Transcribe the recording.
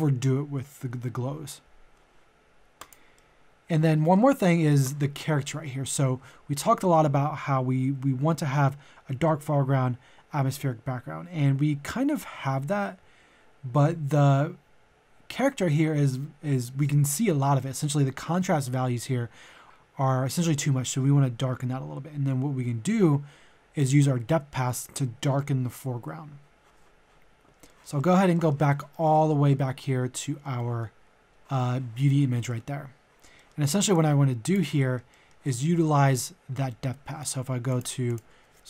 overdo it with the glows. And then one more thing is the character right here. So we talked a lot about how we want to have a dark foreground, atmospheric background, and we kind of have that, but the character here is we can see a lot of it. Essentially the contrast values here are essentially too much, so we want to darken that a little bit. And then what we can do is use our depth paths to darken the foreground. So I'll go ahead and go back all the way back here to our beauty image right there. And essentially what I want to do here is utilize that depth path. So if I go to